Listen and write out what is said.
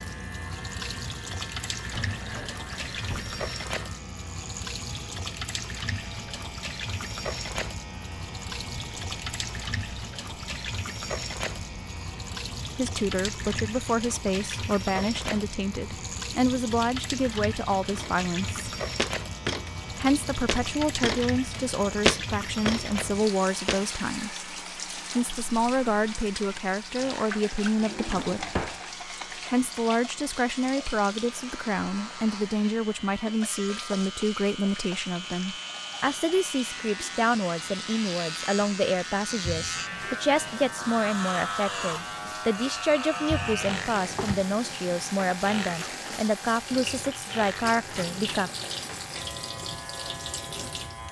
His tutor butchered before his face, or banished and detainted, and was obliged to give way to all this violence. Hence the perpetual turbulence, disorders, factions, and civil wars of those times, hence the small regard paid to a character or the opinion of the public, hence the large discretionary prerogatives of the crown, and the danger which might have ensued from the too great limitation of them. As the disease creeps downwards and inwards along the air passages, the chest gets more and more affected, the discharge of mucus and pus from the nostrils more abundant, and the cough loses its dry character, the cough.